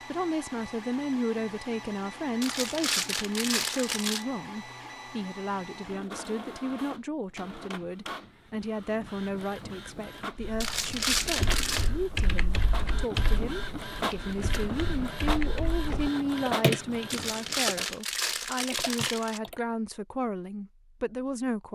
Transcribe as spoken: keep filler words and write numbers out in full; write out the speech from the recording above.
But on this matter the men who had overtaken our friends were both of opinion that Chiltern was wrong. He had allowed it to be understood that he would not draw Trumpeton Wood, and he had therefore no right to expect that the earth should be stopped. Read to him, talk to him, give him his food, and do all within me lies to make his life bearable. I left you as though I had grounds for quarrelling, but there was no quarrel.